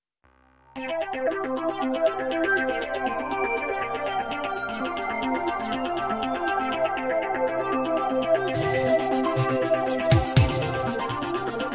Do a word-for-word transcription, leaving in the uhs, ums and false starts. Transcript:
(no speech)